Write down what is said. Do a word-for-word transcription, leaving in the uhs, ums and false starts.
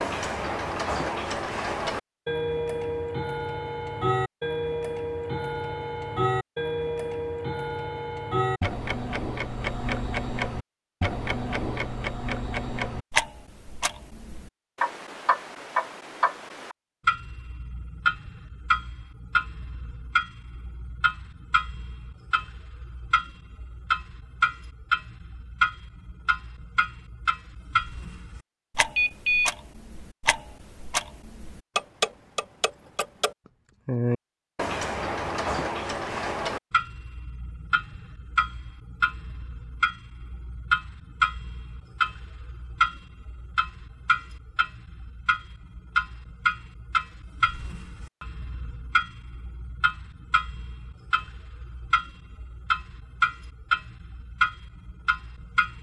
Uh,